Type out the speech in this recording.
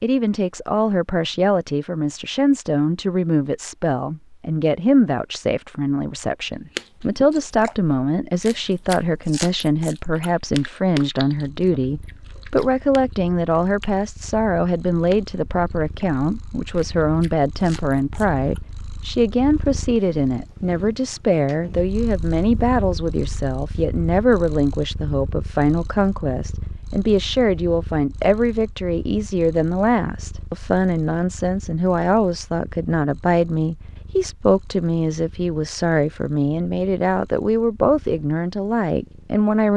It even takes all her partiality for Mr. Shenstone to remove its spell and get him vouchsafed friendly reception. Matilda stopped a moment, as if she thought her confession had perhaps infringed on her duty, but recollecting that all her past sorrow had been laid to the proper account, which was her own bad temper and pride, she again proceeded in it. Never despair, though you have many battles with yourself, yet never relinquish the hope of final conquest, and be assured you will find every victory easier than the last. Fun and nonsense, and who I always thought could not abide me, he spoke to me as if he was sorry for me, and made it out that we were both ignorant alike, and when I